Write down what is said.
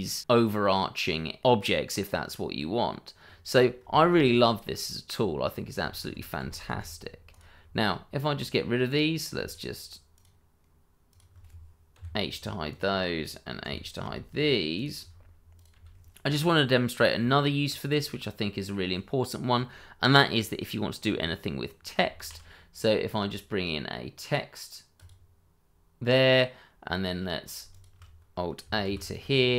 these overarching objects if that's what you want. So I really love this as a tool. I think it's absolutely fantastic. Now, if I just get rid of these, let's just H to hide those and H to hide these. I just want to demonstrate another use for this, which I think is a really important one, and that is that if you want to do anything with text, so if I just bring in a text there, and then let's Alt-A to here,